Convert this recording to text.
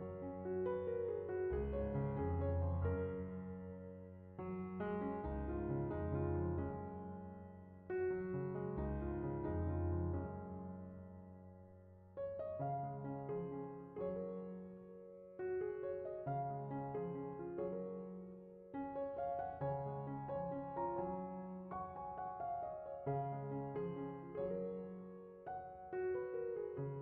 (no speech)